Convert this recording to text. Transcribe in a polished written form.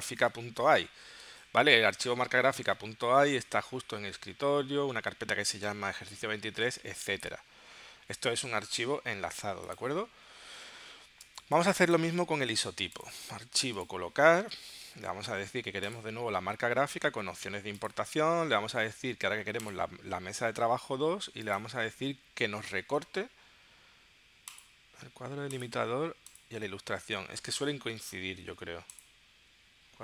gráfica.ai. ¿Vale? El archivo marcagráfica.ai está justo en el escritorio, una carpeta que se llama ejercicio 23, etcétera. Esto es un archivo enlazado, ¿de acuerdo? Vamos a hacer lo mismo con el isotipo. Archivo colocar, le vamos a decir que queremos de nuevo la marca gráfica con opciones de importación, le vamos a decir que ahora que queremos la mesa de trabajo 2 y le vamos a decir que nos recorte el cuadro delimitador y la ilustración. Es que suelen coincidir, yo creo.